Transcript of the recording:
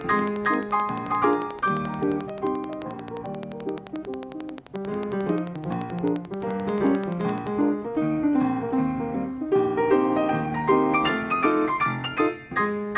(no speech)